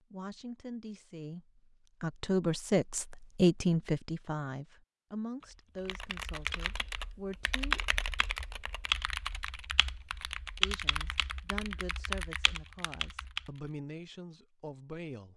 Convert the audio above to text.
Washington, D.C., October 6, 1855. Amongst those consulted were 2 Asians done good service in the cause. Abominations of Baal.